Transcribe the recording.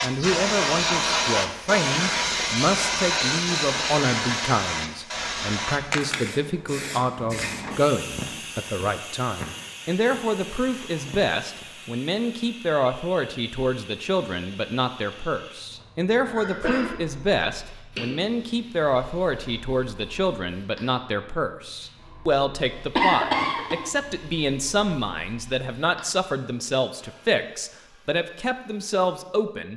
and whoever wanteth to have fame must take leave of honor betimes, and practice the difficult art of going at the right time. And therefore the proof is best when men keep their authority towards the children, but not their purse. And therefore the proof is best when men keep their authority towards the children, but not their purse. Well, take the plot, except it be in some minds that have not suffered themselves to fix, but have kept themselves open